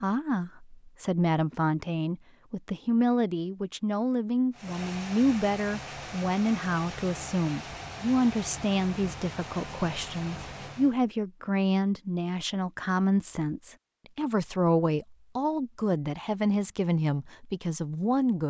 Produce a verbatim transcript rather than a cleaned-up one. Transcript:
"Ah," said Madame Fontaine, with the humility which no living woman knew better when and how to assume, "you understand these difficult questions. You have your grand national common sense. Who would ever throw away all good that Heaven has given him because of one good?